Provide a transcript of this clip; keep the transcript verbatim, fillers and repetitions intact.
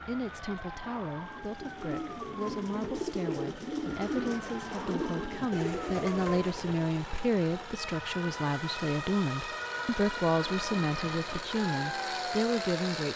In its temple tower, built of brick, was a marble stairway, and evidences have been forthcoming that in the later Sumerian period the structure was lavishly adorned. Brick walls were cemented with bitumen. They were given great